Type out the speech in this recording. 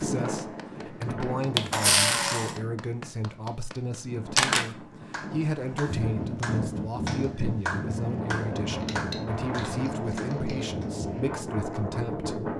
success, and blinded by the natural arrogance and obstinacy of Tabor, he had entertained the most lofty opinion of his own erudition, and he received with impatience, mixed with contempt,